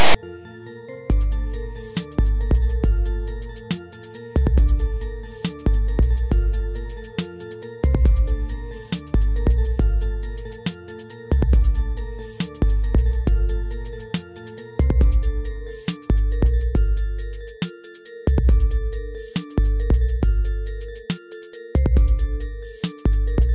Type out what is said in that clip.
(no speech)